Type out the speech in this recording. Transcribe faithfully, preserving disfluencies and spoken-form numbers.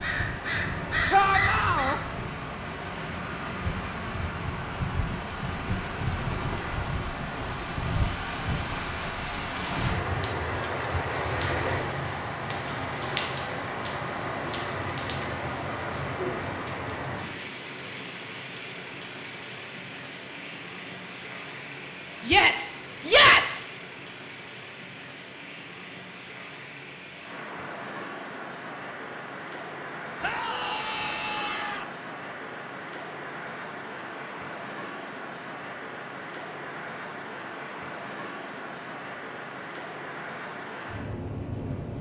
Come on! Yes! Yes!